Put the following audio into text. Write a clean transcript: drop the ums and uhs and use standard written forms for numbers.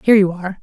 Here you are.